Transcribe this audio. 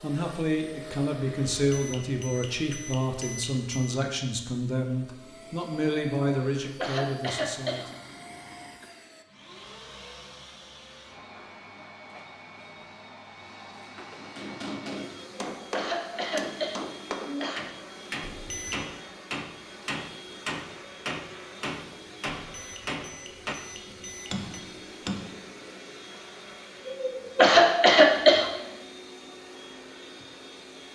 Unhappily, it cannot be concealed that he bore a chief part in some transactions condemned, not merely by the rigid code of the society.